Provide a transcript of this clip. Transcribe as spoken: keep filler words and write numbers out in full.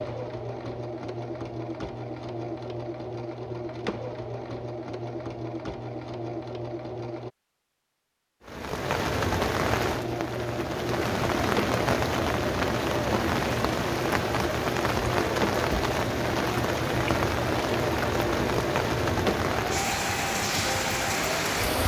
(no speech)